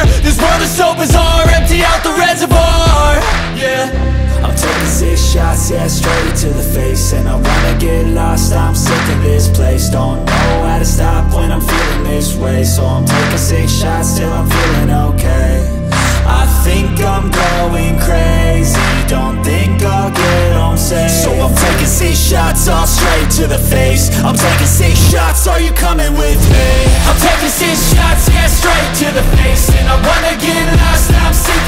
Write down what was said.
This world is so bizarre, empty out the reservoir. Yeah, I'm taking 6 shots, yeah, straight to the face. And I wanna get lost, I'm sick of this place. Don't know how to stop when I'm feeling this way. So I'm taking 6 shots till I'm feeling okay. I think I'm going crazy, don't think I'll get home safe. So I'm taking 6 shots, all straight to the face. I'm taking 6 shots, are you coming with me? I'm taking 6 shots, yeah, straight to the face. And I wanna get lost, I'm sick